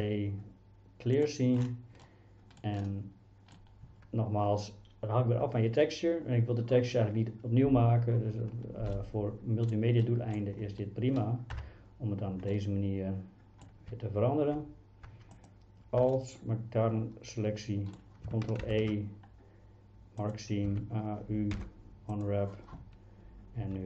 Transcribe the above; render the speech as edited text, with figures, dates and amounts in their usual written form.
a clear scene. En nogmaals, het hangt weer af van je texture. En ik wil de texture eigenlijk niet opnieuw maken. Dus voor multimedia doeleinden is dit prima. Om het dan op deze manier weer te veranderen. Alt, dan selectie, Ctrl-E, Mark Seam, AU, Unwrap. En nu